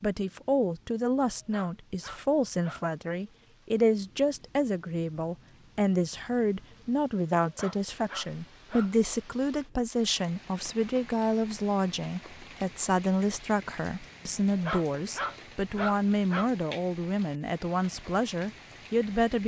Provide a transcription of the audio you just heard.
But if all to the last note is false and flattery, it is just as agreeable, and is heard not without satisfaction. But the secluded position of Svidrigaïlov's lodging had suddenly struck her. "Listen at doors, but one may murder old women at one's pleasure. You'd better